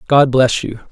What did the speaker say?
God bless you.